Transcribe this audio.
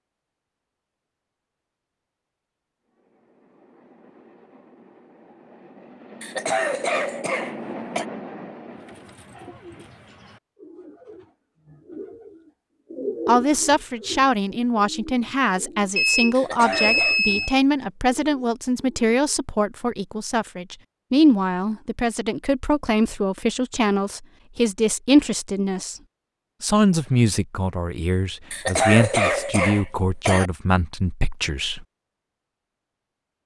All this suffrage shouting in Washington has, as its single object, the attainment of President Wilson's material support for equal suffrage. Meanwhile, the president could proclaim through official channels his disinterestedness. Sounds of music caught our ears as we entered the studio courtyard of Manton Pictures.